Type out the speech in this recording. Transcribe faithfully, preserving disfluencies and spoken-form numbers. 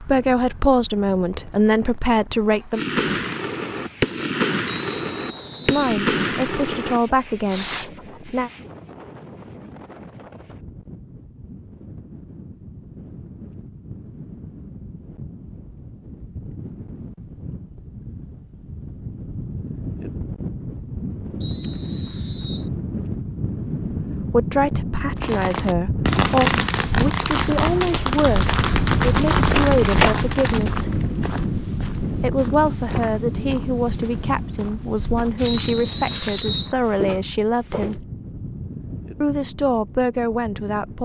Virgo had paused a moment and then prepared to rake them. It's mine. They've pushed it all back again. Now. Would try to patronize her, or, which would be almost worse, would make a parade of her forgiveness. It was well for her that he who was to be captain was one whom she respected as thoroughly as she loved him. Through this door Virgo went without pause.